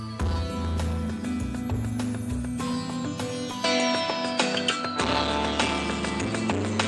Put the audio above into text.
(no speech)